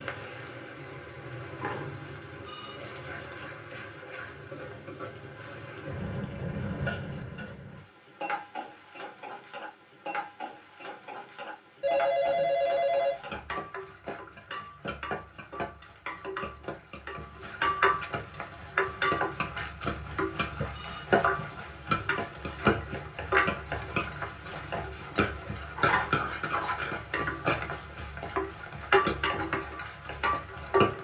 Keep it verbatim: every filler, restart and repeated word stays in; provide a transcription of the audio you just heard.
(no speech)